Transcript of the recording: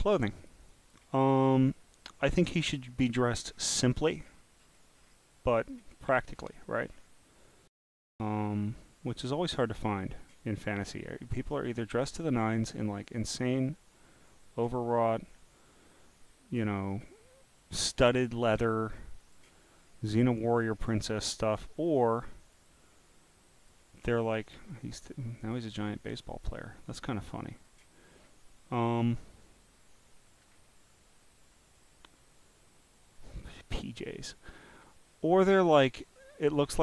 clothing. I think he should be dressed simply, but practically, right? Which is always hard to find in fantasy. People are either dressed to the nines in like insane, overwrought, you know, studded leather, Xena warrior princess stuff, or they're like, now he's a giant baseball player. That's kind of funny. PJs. Or they're like, it looks like